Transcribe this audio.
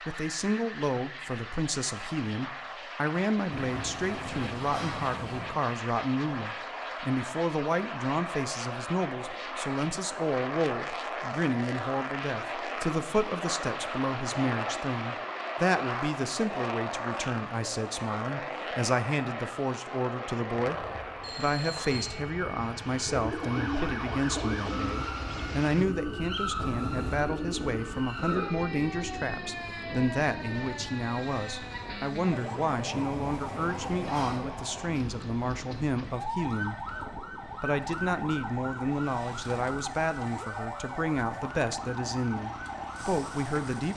With a single load for the Princess of Helium, I ran my blade straight through the rotten heart of Ukar's rotten ruler, and before the white, drawn faces of his nobles, Solensis Ol rolled, grinning in horrible death, to the foot of the steps below his marriage throne. That will be the simpler way to return, I said, smiling, as I handed the forged order to the boy. But I have faced heavier odds myself than were pitted against me that day, and I knew that Kantos Kan had battled his way from 100 more dangerous traps than that in which he now was. I wondered why she no longer urged me on with the strains of the martial hymn of Helium. But I did not need more than the knowledge that I was battling for her to bring out the best that is in me. We heard the deep